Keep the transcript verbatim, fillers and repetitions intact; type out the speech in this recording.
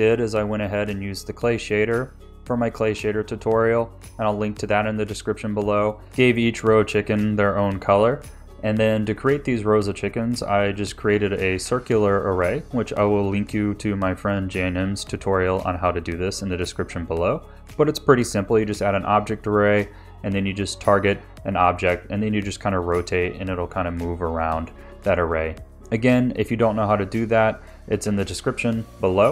did is I went ahead and used the clay shader for my clay shader tutorial, and I'll link to that in the description below. Gave each row of chicken their own color, and then to create these rows of chickens I just created a circular array, which I will link you to my friend J N M's tutorial on how to do this in the description below. But it's pretty simple. You just add an object array, and then you just target an object, and then you just kind of rotate and it'll kind of move around that array. Again, if you don't know how to do that, it's in the description below.